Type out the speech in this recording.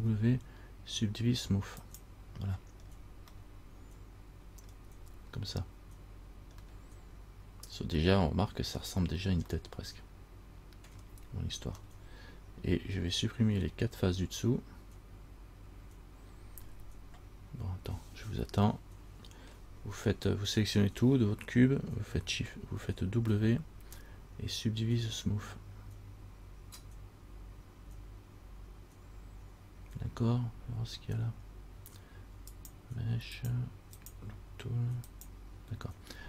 W subdivise smooth. Voilà. Comme ça. So, déjà, on remarque que ça ressemble déjà à une tête presque. Dans l'histoire. Et je vais supprimer les 4 faces du dessous. Bon, attends, je vous attends. Vous sélectionnez tout de votre cube, vous faites Shift, vous faites W et subdivise smooth. D'accord, on va voir ce qu'il y a là. Mesh, tool. D'accord.